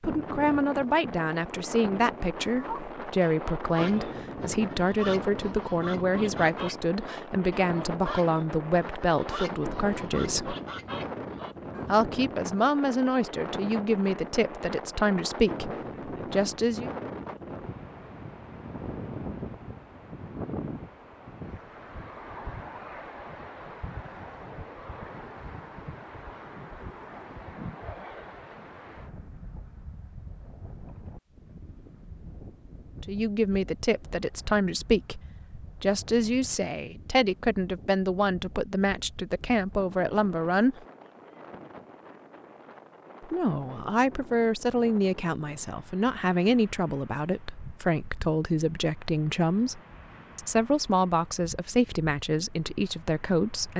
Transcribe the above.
"Couldn't cram another bite down after seeing that picture," Jerry proclaimed, as he darted over to the corner where his rifle stood and began to buckle on the webbed belt filled with cartridges. "I'll keep as mum as an oyster till you give me the tip that it's time to speak. Just as you say. Teddy couldn't have been the one to put the match to the camp over at Lumber Run." "No, I prefer settling the account myself and not having any trouble about it," Frank told his objecting chums. Several small boxes of safety matches into each of their coats